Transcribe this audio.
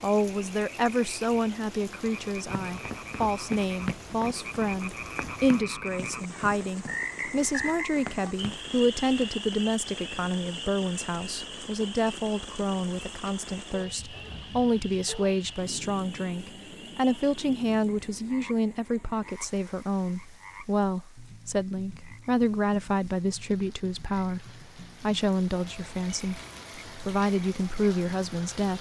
Oh, was there ever so unhappy a creature as I? False name, false friend, in disgrace, in hiding. Mrs. Marjorie Kebby, who attended to the domestic economy of Berwin's house, was a deaf old crone with a constant thirst, only to be assuaged by strong drink, and a filching hand which was usually in every pocket save her own. "Well," said Link, rather gratified by this tribute to his power, "I shall indulge your fancy, provided you can prove your husband's death."